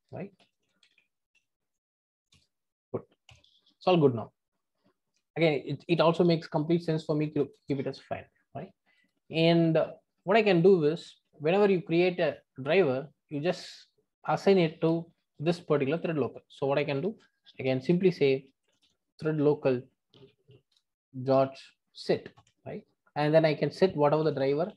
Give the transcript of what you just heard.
right? Good. It's all good now. Again, it also makes complete sense for me to keep it as file, right? And what I can do is, whenever you create a driver, you just assign it to this particular thread local. So what I can do, I can simply say thread local George set, right? And then I can set whatever the driver